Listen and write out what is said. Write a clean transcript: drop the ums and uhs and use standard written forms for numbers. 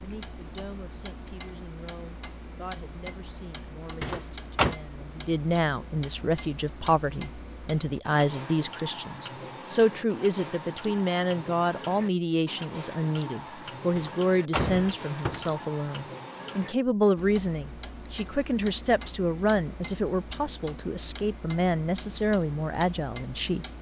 Beneath the dome of St. Peter's in Rome, God had never seemed more majestic to man than he did now in this refuge of poverty, and to the eyes of these Christians. So true is it that between man and God all mediation is unneeded, for his glory descends from himself alone. Incapable of reasoning, she quickened her steps to a run as if it were possible to escape a man necessarily more agile than she.